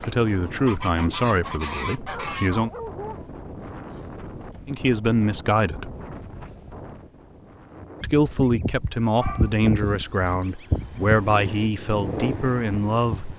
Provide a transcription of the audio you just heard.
To tell you the truth, I am sorry for the boy. He is I think he has been misguided. Skillfully kept him off the dangerous ground, whereby he fell deeper in love